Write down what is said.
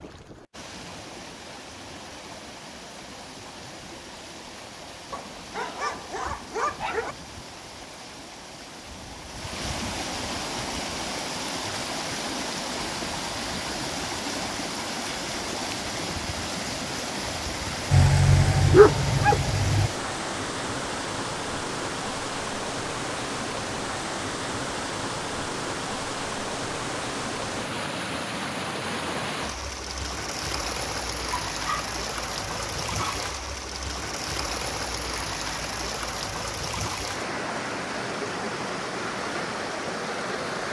(no speech)